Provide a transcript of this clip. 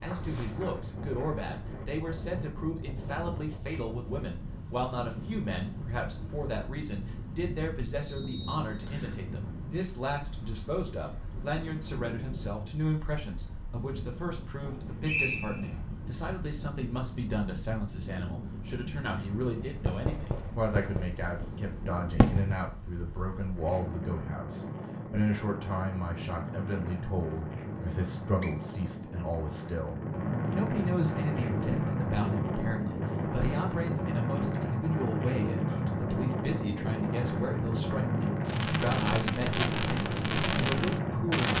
As to his looks, good or bad, they were said to prove infallibly fatal with women, while not a few men, perhaps for that reason, did their possessor the honor to imitate them. This last disposed of, Lanyard surrendered himself to new impressions, of which the first proved a bit disheartening. Decidedly something must be done to silence this animal, should it turn out he really didn't know anything. Well, as I could make out, he kept dodging in and out through the broken wall of the goat house. But in a short time, my shots evidently told, as his struggles ceased and all was still. Nobody knows anything definite about him, apparently, but he operates in a most individual way and keeps the police busy trying to guess where he'll strike next. Brown eyes met his attention, and a little cool